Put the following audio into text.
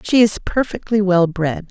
She is perfectly well bred,